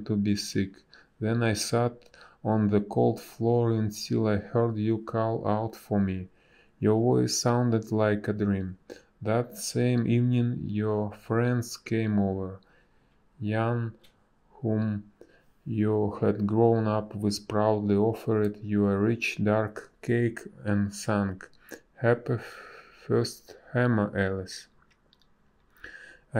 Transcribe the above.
to be sick. Then I sat on the cold floor until I heard you call out for me. Your voice sounded like a dream. That same evening your friends came over. Jan, whom you had grown up with, proudly offered you a rich dark cake and sang, "Happy first hammer, Alice."